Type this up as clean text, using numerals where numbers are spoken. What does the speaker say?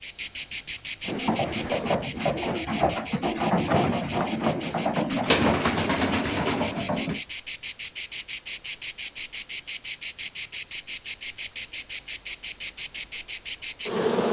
(no speech)